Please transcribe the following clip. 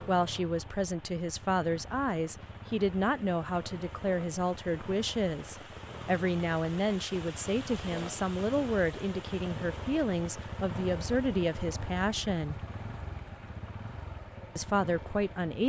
While she was present to his father's eyes, he did not know how to declare his altered wishes. Every now and then she would say to him some little word indicating her feelings of the absurdity of his passion. His father, quite unable